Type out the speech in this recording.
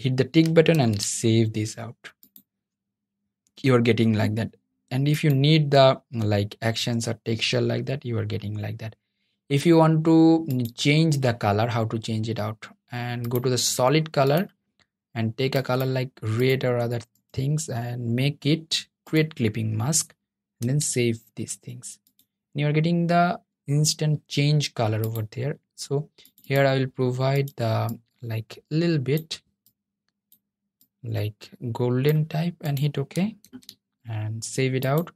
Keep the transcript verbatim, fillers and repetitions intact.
hit the tick button and save this out. You are getting like that. And if you need the like actions or texture like that, you are getting like that. If you want to change the color, how to change it out, and go to the solid color and take a color like red or other things and make it create clipping mask, and then save these things. And you are getting the instant change color over there. So here I will provide the like little bit like golden type and hit OK and save it out.